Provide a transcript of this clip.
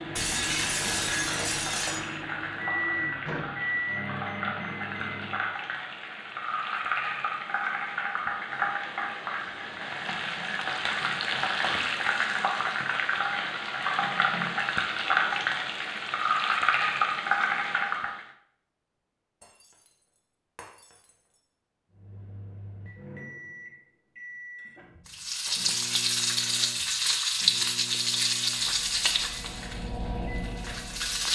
(no speech)